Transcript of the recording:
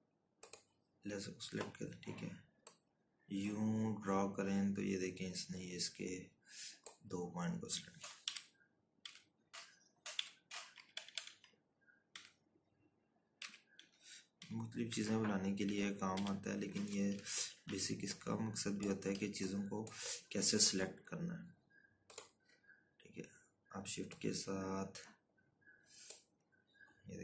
Select करें, ठीक है। यूं ड्रॉ करें तो ये देखें इसने इसके 2 पॉइंट को सेलेक्ट किया। मुख्तलिफ चीज़ें बनाने के लिए काम आता है, लेकिन ये बेसिक इसका मकसद भी होता है कि चीज़ों को कैसे सिलेक्ट करना है, ठीक है। आप शिफ्ट के साथ